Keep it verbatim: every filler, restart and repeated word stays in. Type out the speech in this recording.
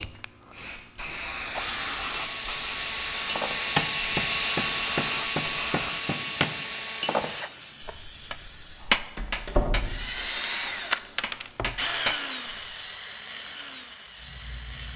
(no speech)